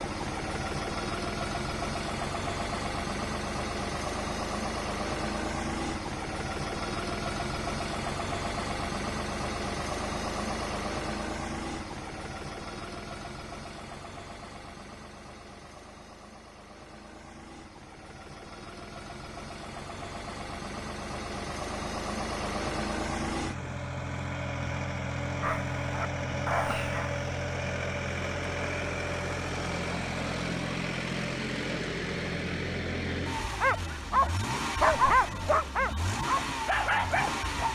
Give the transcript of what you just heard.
(no speech)